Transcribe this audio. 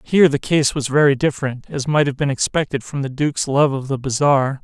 Here the case was very different, as might have been expected from the Duke's love of the bizarre.